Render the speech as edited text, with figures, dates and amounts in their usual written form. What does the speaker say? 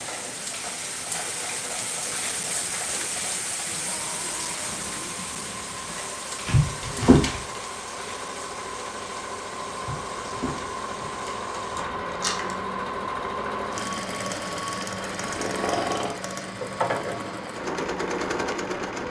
(no speech)